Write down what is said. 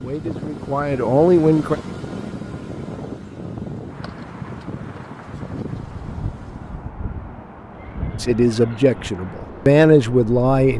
Weight is required only when it is objectionable. Advantage would lie